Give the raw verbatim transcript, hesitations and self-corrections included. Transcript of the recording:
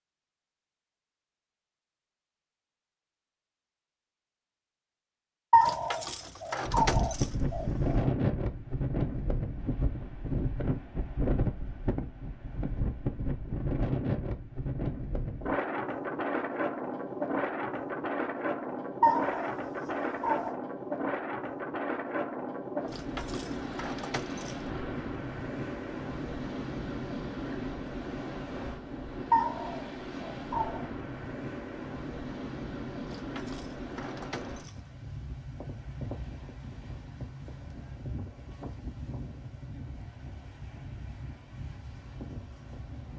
(no speech)